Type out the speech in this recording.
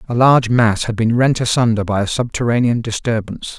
A large mass had been rent asunder by a subterranean disturbance.